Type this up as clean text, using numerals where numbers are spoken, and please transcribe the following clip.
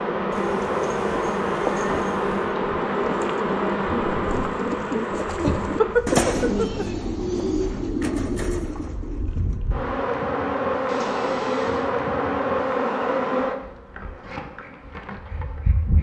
(no speech)